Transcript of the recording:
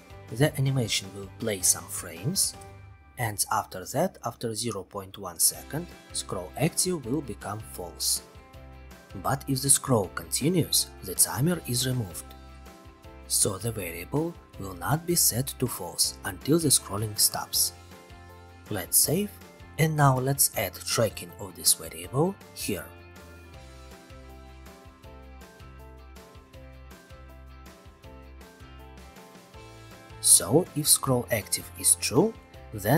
the animation will play some frames, and after that, after 0.1 second, scroll active will become false. But if the scroll continues, the timer is removed. So the variable will not be set to false until the scrolling stops. Let's save, and now let's add tracking of this variable here. So if scroll active is true, then